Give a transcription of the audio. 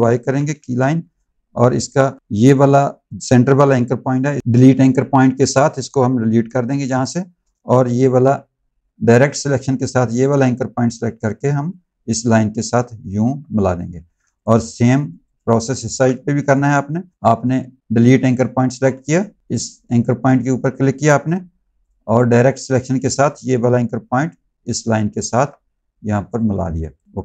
Y करेंगे की line, और इसका ये वाला सेंटर वाला एंकर पॉइंट है, डिलीट एंकर पॉइंट के साथ इसको हम डिलीट कर देंगे जहाँ से, और ये वाला डायरेक्ट सिलेक्शन के साथ ये वाला एंकर पॉइंट सेलेक्ट करके हम इस लाइन के साथ यूं मिला देंगे। और सेम प्रोसेस इस साइड पे भी करना है आपने डिलीट एंकर पॉइंट सेलेक्ट किया, इस एंकर पॉइंट के ऊपर क्लिक किया आपने, और डायरेक्ट सिलेक्शन के साथ ये वाला एंकर पॉइंट इस लाइन के साथ यहाँ पर मिला लिया।